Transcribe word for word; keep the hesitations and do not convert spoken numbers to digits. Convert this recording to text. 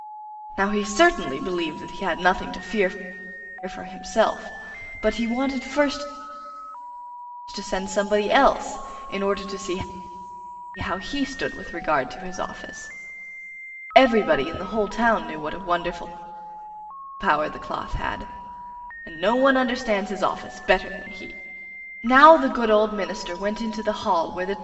Now he certainly believed that he had nothing to fear for himself, but he wanted first to send somebody else in order to see how he stood with regard to his office. Everybody in the whole town knew what a wonderful power the cloth had, and no one understands his office better than he. Now the good old minister went into the hall where the